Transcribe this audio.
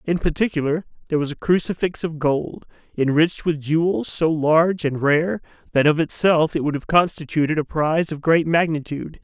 In particular, there was a crucifix of gold, enriched with jewels so large and rare that of itself it would have constituted a prize of great magnitude.